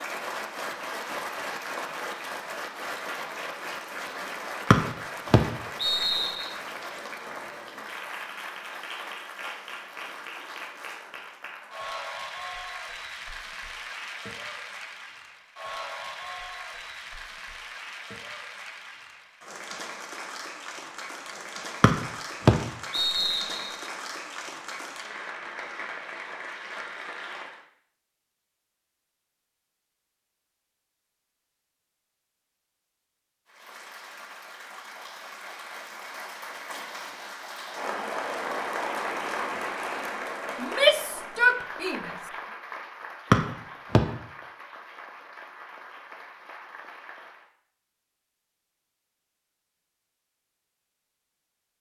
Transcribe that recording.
(no speech)